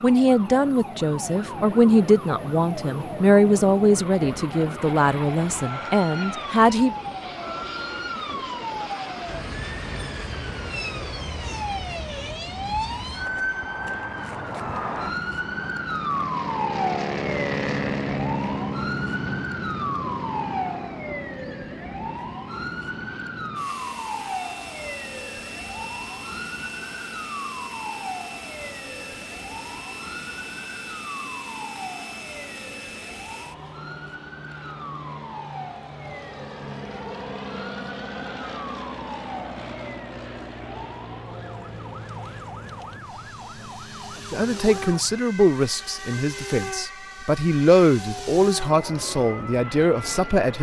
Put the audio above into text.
When he had done with Joseph, or when he did not want him, Mary was always ready to give the latter a lesson. And had he had to take considerable risks in his defense, but he loathed with all his heart and soul the idea of supper at